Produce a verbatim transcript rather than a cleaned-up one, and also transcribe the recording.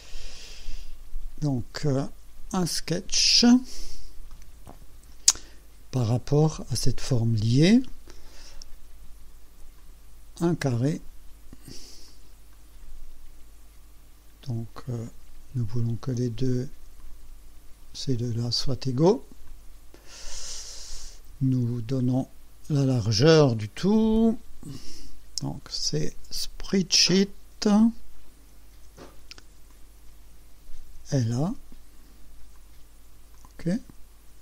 Donc euh, un sketch par rapport à cette forme liée, un carré. Donc euh, nous voulons que les deux, ces deux-là soient égaux. Nous donnons la largeur du tout. Donc c'est spreadsheet L A. Ok.